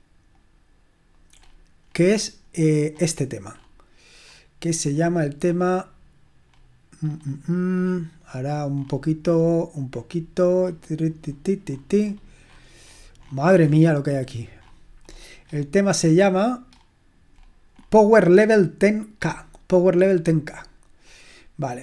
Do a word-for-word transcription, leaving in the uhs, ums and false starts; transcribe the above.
que es eh, este tema, que se llama el tema, mm, mm, mm, hará un poquito, un poquito, ti, ti, ti, ti, ti. Madre mía lo que hay aquí. El tema se llama Power Level diez K, Power Level diez K. Vale,